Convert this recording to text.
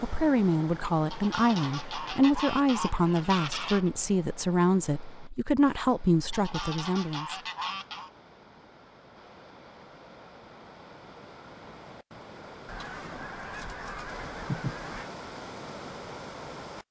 A prairie man would call it an island, and with your eyes upon the vast, verdant sea that surrounds it, you could not help being struck with the resemblance.